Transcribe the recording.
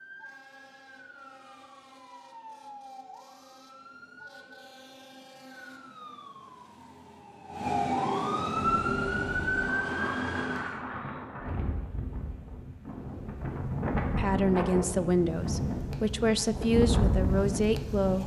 Pattern against the windows, which were suffused with a roseate glow